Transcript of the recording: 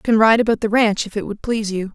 Can write about the ranch if it would please you.